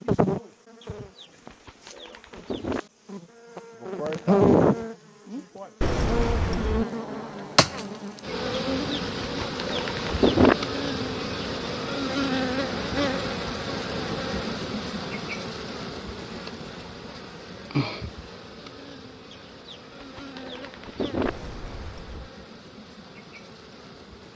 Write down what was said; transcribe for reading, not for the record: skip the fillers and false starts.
(no speech)